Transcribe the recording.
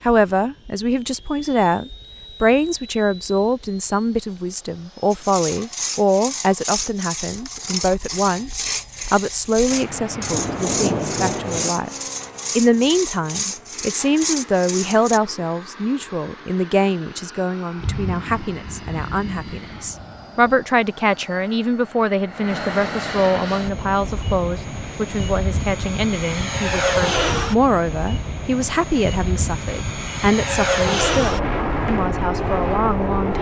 However, as we have just pointed out, brains which are absorbed in some bit of wisdom or folly, or, as it often happens, in both at once, are but slowly accessible to the things of actual life. In the meantime, it seems as though we held ourselves neutral in the game which is going on between our happiness and our unhappiness. Robert tried to catch her, and even before they had finished the reckless roll among the piles of clothes, which was what his catching ended in, he whispered, "Moreover, he was happy at having suffered, and at suffering still, in Ma's house for a long, long